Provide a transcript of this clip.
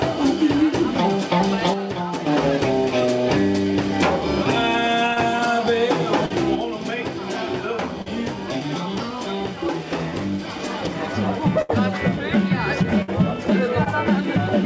(no speech)